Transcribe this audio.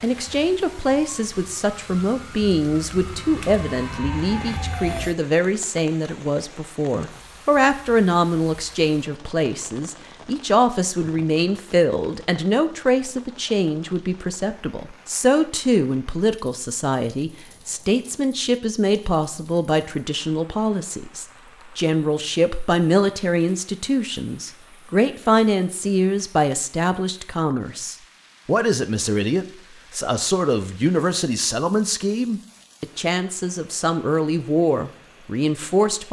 An exchange of places with such remote beings would too evidently leave each creature the very same that it was before. For after a nominal exchange of places, each office would remain filled, and no trace of a change would be perceptible. So too in political society, statesmanship is made possible by traditional policies, generalship by military institutions, great financiers by established commerce. What is it, Mr. Idiot? A sort of university settlement scheme? The chances of some early war, reinforced